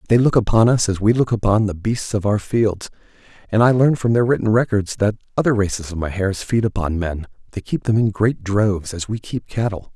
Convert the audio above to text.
They look upon us as we look upon the beasts of our fields, and I learn from their written records that other races of my hares feed upon men. They keep them in great droves as we keep cattle.